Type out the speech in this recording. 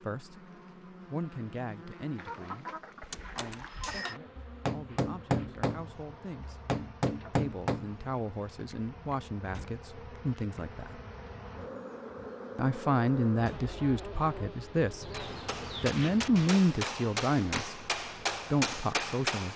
First, one can gag to any degree, and second, all the objects are household things. Tables and towel horses and washing baskets and things like that. I find in that diffused pocket is this, that men who mean to steal diamonds don't talk socialism.